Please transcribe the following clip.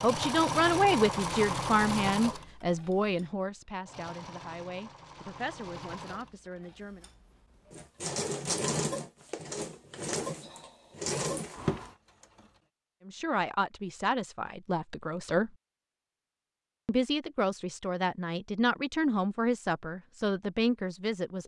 Hope she don't run away with you, dear farmhand, as boy and horse passed out into the highway. The professor was once an officer in the German... I'm sure I ought to be satisfied, laughed the grocer. Busy at the grocery store that night, did not return home for his supper, so that the banker's visit was